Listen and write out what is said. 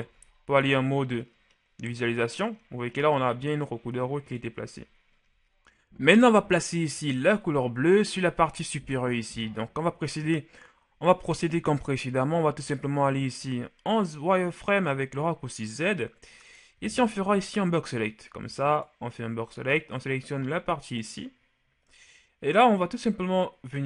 pour aller en mode de visualisation. Vous voyez que là, on a bien une recoudeur rouge qui a été placée. Maintenant, on va placer ici la couleur bleue sur la partie supérieure ici. Donc, on va procéder comme précédemment. On va tout simplement aller ici en wireframe avec le raccourci Z. Ici, on fera ici un box select. Comme ça, on fait un box select. On sélectionne la partie ici. Et là, on va tout simplement venir